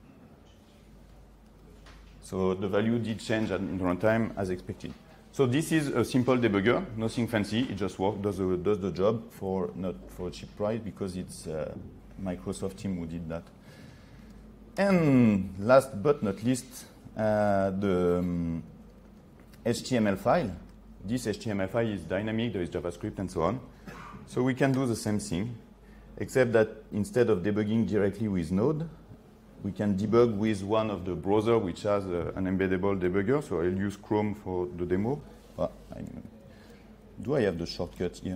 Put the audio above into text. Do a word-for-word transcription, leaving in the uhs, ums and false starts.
So the value did change at runtime as expected. So this is a simple debugger, nothing fancy. It just works, does the, does the job for not for a cheap price because it's uh, Microsoft team who did that. And last but not least, uh, the um, H T M L file. This H T M L file is dynamic. There is JavaScript and so on. So we can do the same thing, except that instead of debugging directly with Node, we can debug with one of the browsers which has uh, an embeddable debugger. So I'll use Chrome for the demo. Oh, do I have the shortcut here?